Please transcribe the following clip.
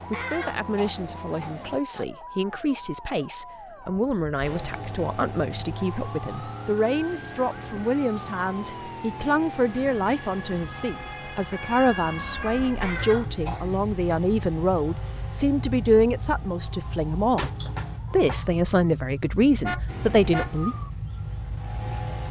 With further admonition to follow him closely, he increased his pace, and William and I were taxed to our utmost to keep up with him. The reins dropped from William's hands. He clung for dear life onto his seat, as the caravan, swaying and jolting along the uneven road, seemed to be doing its utmost to fling him off. This they assigned a very good reason, that they do not believe